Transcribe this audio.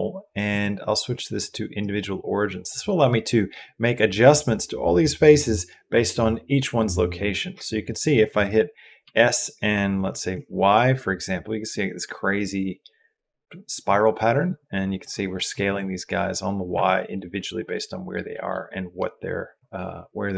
and I'll switch this to individual origins. This will allow me to make adjustments to all these faces based on each one's location. So you can see if I hit S and let's say Y, for example, you can see this crazy spiral pattern, and you can see we're scaling these guys on the Y individually based on where they are and what they're where